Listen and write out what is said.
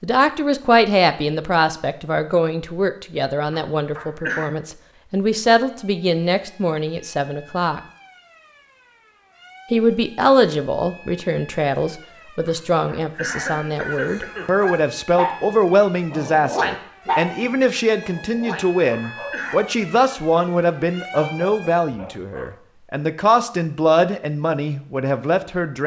The doctor was quite happy in the prospect of our going to work together on that wonderful performance, and we settled to begin next morning at 7 o'clock. He would be eligible, returned Traddles, with a strong emphasis on that word. Her would have spelt overwhelming disaster, and even if she had continued to win, what she thus won would have been of no value to her, and the cost in blood and money would have left her